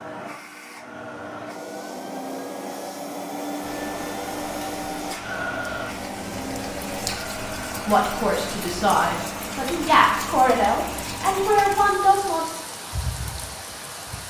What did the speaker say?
What course to decide, but yes, Coronel, and where one does not